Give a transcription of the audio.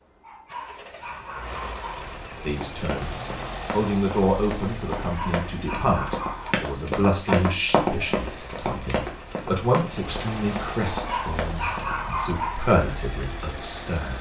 These turned, holding the door open for the company to depart. There was a blustering sheepishness on him, at once extremely crestfallen and superlatively absurd.